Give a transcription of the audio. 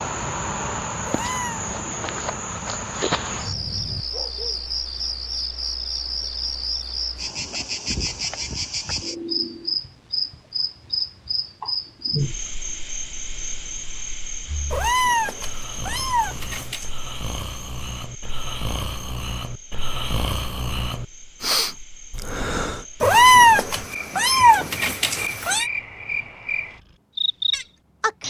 (no speech)